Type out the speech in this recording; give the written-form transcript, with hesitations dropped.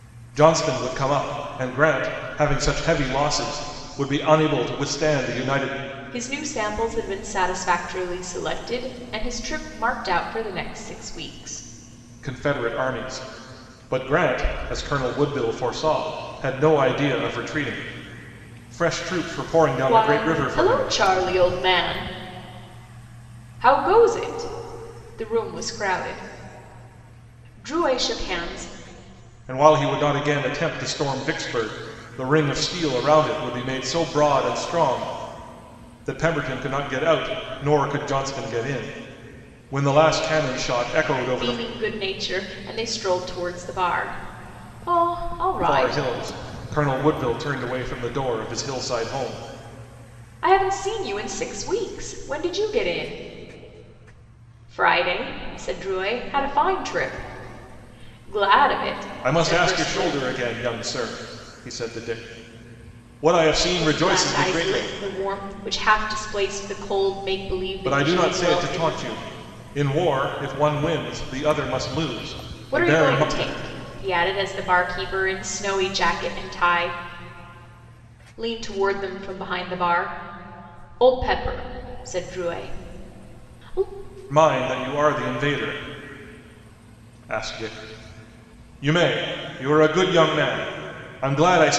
Johnston would come up, and Grant, having such heavy losses, would be unable to withstand the United. His new samples had been satisfactorily selected, and his trip marked out for the next 6 weeks. Confederate armies. But Grant, as Colonel Woodville foresaw, had no idea of retreating. Fresh troops were pouring down the great river from Hello, Charlie, old man. How goes it? The room was crowded. Drouet shook hands. And while he would not again attempt to storm Vicksburg, the ring of steel around it would be made so broad and strong that Pemberton could not get out, nor could Johnston get in. When the last cannon shot echoed over beaming good nature, and they strolled towards the bar. Oh, all right. Far hills, Colonel Woodville turned away from the door of his hillside home. I haven't seen you in 6 weeks. When did you get in? Friday, said Drouet. Had a fine trip. Glad of it. I must ask your shoulder again, young sir, he said to Dick. What I have seen rejoices me greatly. The warmth which half displaced the cold make-believe. But I do not say it to taunt you. In war, if one wins, the other must lose. What are you going to take? He added as the barkeeper in snowy jacket and tie leaned toward them from behind the bar. Old Pepper, said Drouet. Mind that you are the invader, asked Dick. You may. You are a good young man. I'm glad I